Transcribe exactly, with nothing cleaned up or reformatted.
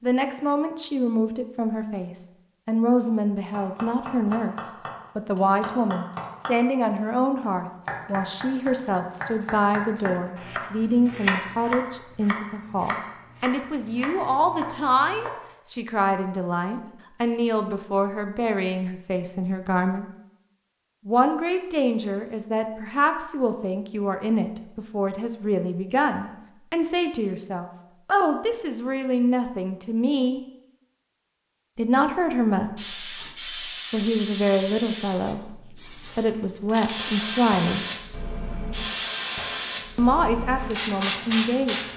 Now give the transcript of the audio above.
The next moment she removed it from her face, and Rosamond beheld not her nurse, but the wise woman, standing on her own hearth, while she herself stood by the door, leading from the cottage into the hall. "And it was you all the time?" she cried in delight, and kneeled before her, burying her face in her garments. "One great danger is that perhaps you will think you are in it before it has really begun, and say to yourself, 'Oh, this is really nothing to me.'" It did not hurt her much, for he was a very little fellow, but it was wet and slimy. Mamma is at this moment engaged